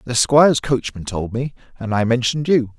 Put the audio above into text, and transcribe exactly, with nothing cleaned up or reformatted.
The squire's coachman told me, and I mentioned you.